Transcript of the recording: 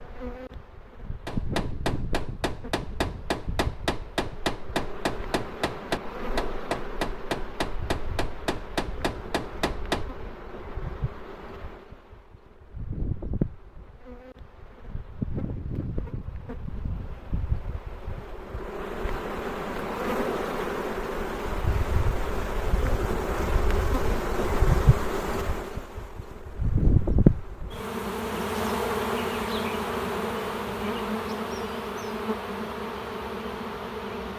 (no speech)